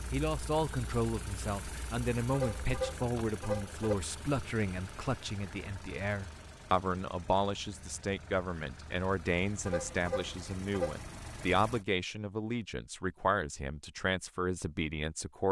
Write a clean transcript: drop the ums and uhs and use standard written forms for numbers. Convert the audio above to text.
He lost all control of himself and in a moment pitched forward upon the floor, spluttering and clutching at the empty air. The sovereign abolishes the state government and ordains and establishes a new one. The obligation of allegiance requires him to transfer his obedience accordingly.